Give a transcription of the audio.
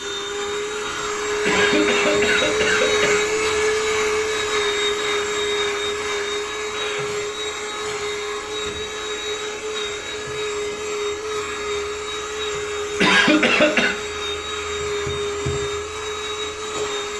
(no speech)